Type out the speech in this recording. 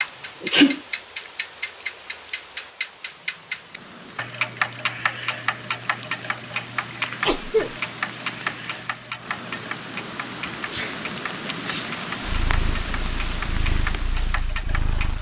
(no speech)